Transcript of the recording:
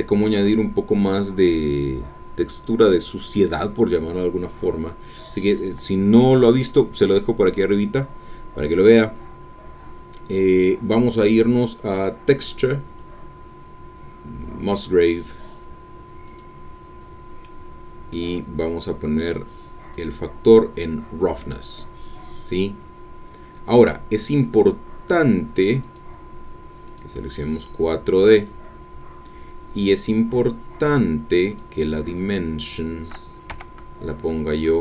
cómo añadir un poco más de textura, de suciedad, por llamarlo de alguna forma. Así que si no lo ha visto, se lo dejo por aquí arribita para que lo vea. Vamos a irnos a Texture, Musgrave, y vamos a poner el factor en Roughness, ¿sí? Ahora, es importante que seleccionemos 4D y es importante que la Dimension la ponga yo